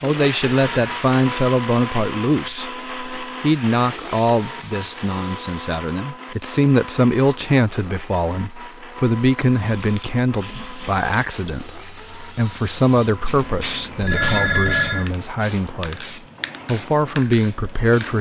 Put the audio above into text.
Oh, they should let that fine fellow Bonaparte loose. He'd knock all this nonsense out of them. It seemed that some ill chance had befallen, for the beacon had been kindled by accident, and for some other purpose than to call Bruce from his hiding place. So far from being prepared for